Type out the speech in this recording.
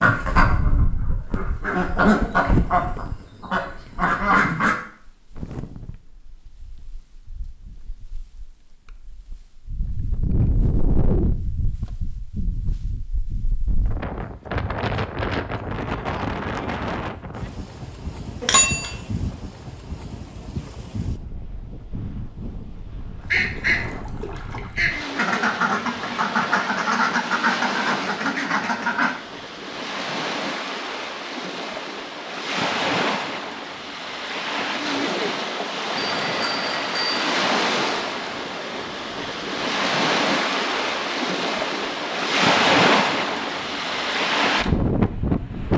(no speech)